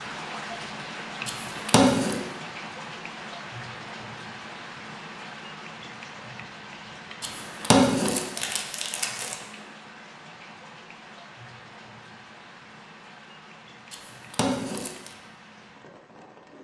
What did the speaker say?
(no speech)